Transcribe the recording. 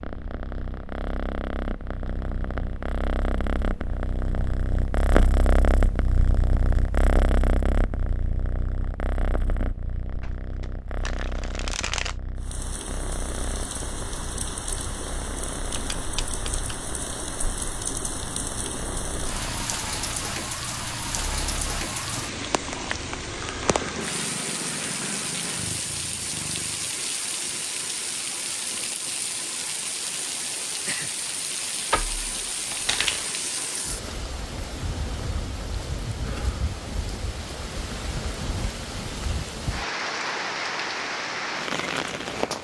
(no speech)